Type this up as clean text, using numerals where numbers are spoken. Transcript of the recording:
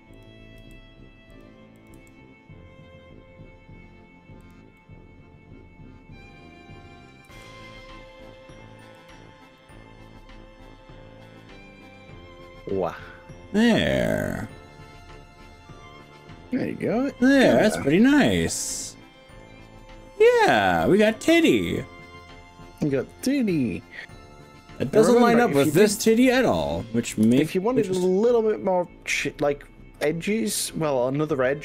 Wow. There. There you go. There, that's pretty nice. Yeah, we got titty. We got titty. It doesn't line up with this titty at all, which makes... If you wanted a little bit more, like, edges, well, another edge,